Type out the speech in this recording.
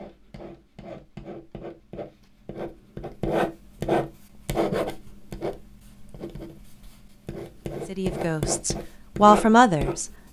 City of Ghosts, while from others,